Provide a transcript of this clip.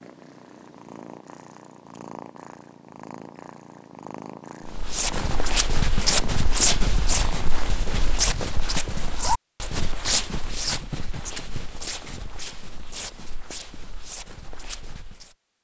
(no speech)